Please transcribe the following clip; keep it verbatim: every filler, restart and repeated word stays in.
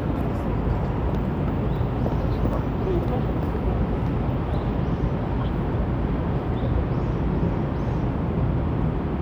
(no speech)